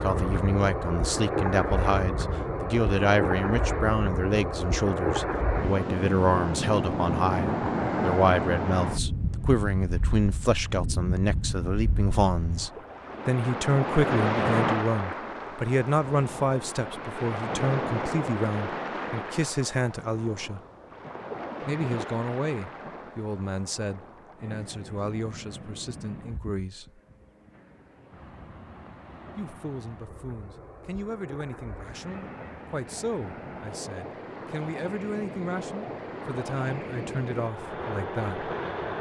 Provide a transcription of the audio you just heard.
all the evening light on the sleek and dappled hides, the gilded ivory and rich brown of their legs and shoulders, the white of their arms held up on high, their wide red mouths, the quivering of the twin flesh scouts on the necks of the leaping fawns. Then he turned quickly and began to run, but he had not run 5 steps before he turned completely round and kissed his hand to Alyosha. "Maybe he has gone away," the old man said, in answer to Alyosha's persistent inquiries. "You fools and buffoons, can you ever do anything rational?" "Quite so," I said. "Can we ever do anything rational?" For the time, I turned it off like that.